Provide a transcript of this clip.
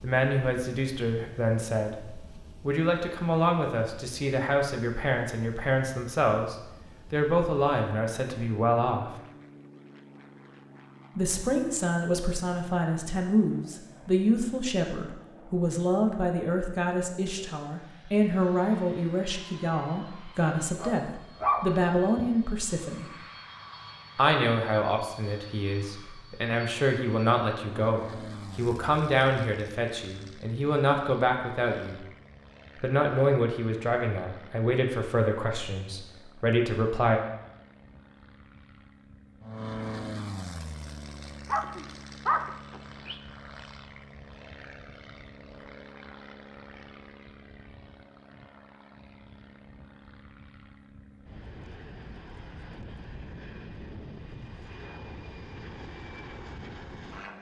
The man who had seduced her then said, "Would you like to come along with us to see the house of your parents and your parents themselves? They are both alive and are said to be well off." The spring sun was personified as Tammuz, the youthful shepherd, who was loved by the earth goddess Ishtar and her rival Ereshkigal, goddess of death, the Babylonian Persephone. "I know how obstinate he is, and I'm sure he will not let you go. He will come down here to fetch you, and he will not go back without you." But not knowing what he was driving at, I waited for further questions, ready to reply.